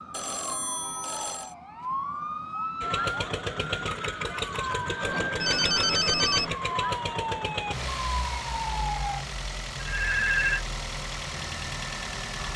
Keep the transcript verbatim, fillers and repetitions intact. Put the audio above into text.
(no speech)